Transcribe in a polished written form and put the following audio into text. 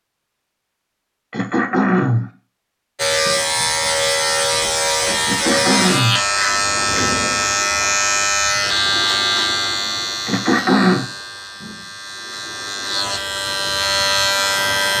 (no speech)